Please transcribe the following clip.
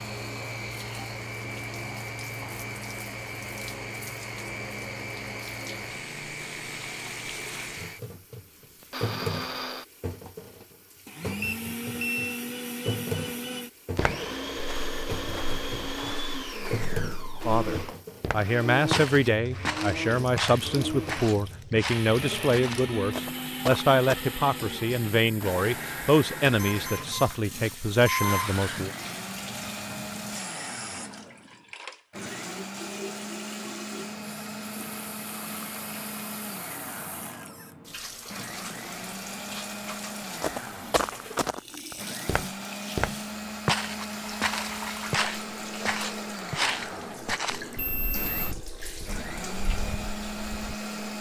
Father, I hear Mass every day. I share my substance with the poor, making no display of good works, lest I let hypocrisy and vainglory, those enemies that subtly take possession of the most...